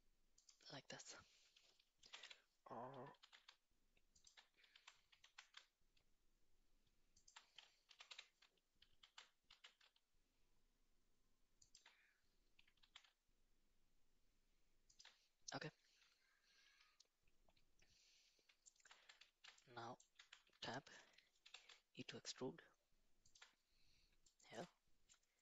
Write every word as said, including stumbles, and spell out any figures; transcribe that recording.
like this. Or okay. Now tab E to extrude here,